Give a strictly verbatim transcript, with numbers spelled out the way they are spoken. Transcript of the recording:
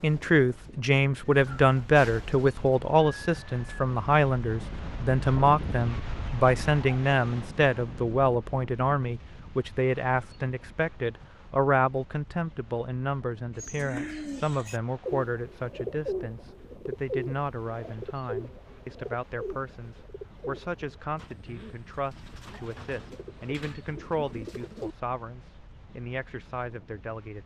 In truth, James would have done better to withhold all assistance from the Highlanders than to mock them by sending them, instead of the well-appointed army which they had asked and expected, a rabble contemptible in numbers and appearance. Some of them were quartered at such a distance that they did not arrive in time. Placed about their persons were such as Constantine could trust to assist, and even to control these youthful sovereigns in the exercise of their delegated